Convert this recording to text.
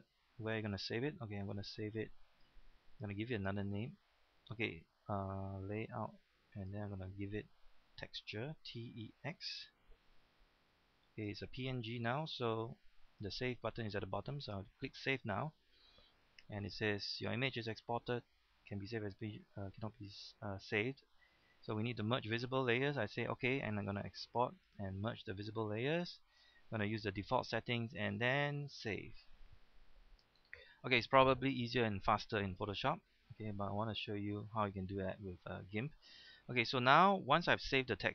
where are you gonna save it? Okay, I'm gonna save it. I'm gonna give it another name. Okay, layout, and then I'm gonna give it texture, TEX. Okay, it's a PNG now, so the save button is at the bottom, so I'll click save now, and it says your image is exported, can be saved as cannot be saved. So we need to merge visible layers. I say okay, and I'm gonna export and merge the visible layers. I'm gonna use the default settings and then save. Okay, it's probably easier and faster in Photoshop. Okay, but I want to show you how you can do that with GIMP. Okay, so now once I've saved the text